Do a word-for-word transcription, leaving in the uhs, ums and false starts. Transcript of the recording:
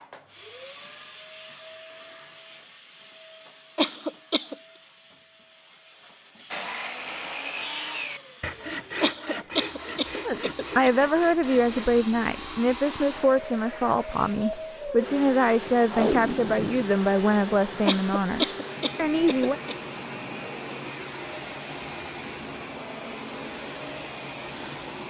I have ever heard of you as a brave knight, and if this misfortune must fall upon me, would sooner that I should have been captured by you than by one of less fame and honor. An easy way.